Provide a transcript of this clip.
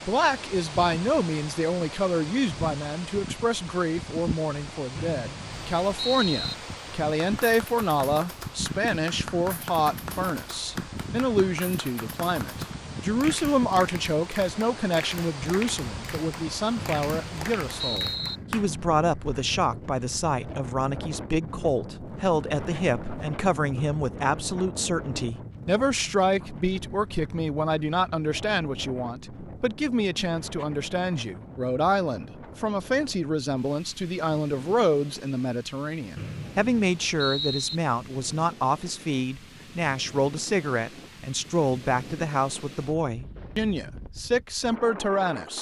Black is by no means the only color used by men to express grief or mourning for the dead. California, caliente fornala, Spanish for hot furnace, an allusion to the climate. Jerusalem artichoke has no connection with Jerusalem, but with the sunflower girasol. He was brought up with a shock by the sight of Roniki's big colt, held at the hip and covering him with absolute certainty. Never strike, beat, or kick me when I do not understand what you want, but give me a chance to understand you. Rhode Island, from a fancied resemblance to the island of Rhodes in the Mediterranean. Having made sure that his mount was not off his feed, Nash rolled a cigarette and strolled back to the house with the boy. Virginia, sic semper tyrannis,